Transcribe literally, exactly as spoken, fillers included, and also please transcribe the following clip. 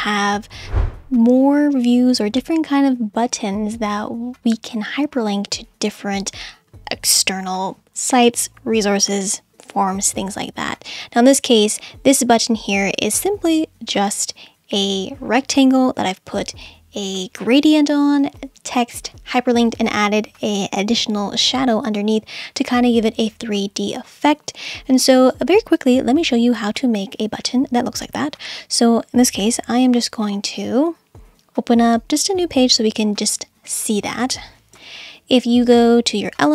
have more views or different kind of buttons that we can hyperlink to different external sites, resources, forms, things like that. Now in this case, this button here is simply just a rectangle that I've put a gradient on, text hyperlinked, and added an additional shadow underneath to kind of give it a three D effect. And so very quickly, let me show you how to make a button that looks like that. So in this case, I am just going to open up just a new page so we can just see that. If you go to your element